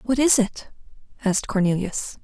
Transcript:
"What is it?" asked Cornelius.